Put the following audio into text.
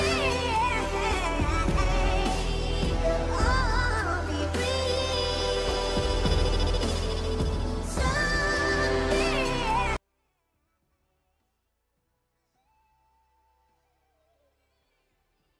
(no speech)